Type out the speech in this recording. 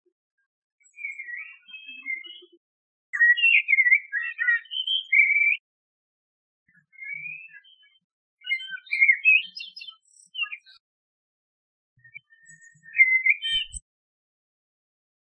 (no speech)